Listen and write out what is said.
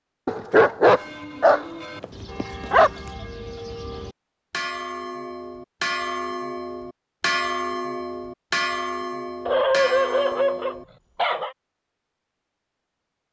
(no speech)